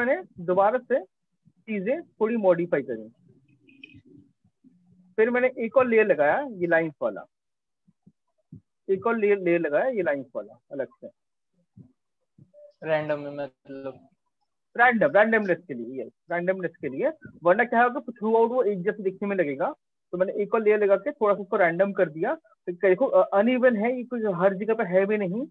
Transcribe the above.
मैंने दोबारा से चीजें थोड़ी मॉडिफाई करी। फिर मैंने एक और लेयर लगाया ये लाइंस वाला, एक और लेयर लगाया ये लाइंस वाला अलग से रैंडम में, मतलब रैंडमनेस के लिए, रैंडमनेस के लिए, वरना क्या होगा थ्रू आउट वो एक जैसे दिखने में लगेगा। तो मैंने एक और लेयर लगा के थोड़ा सा उसको रैंडम कर दिया। तो देखो अनइवन है ये, कुछ हर जगह पे है भी नहीं,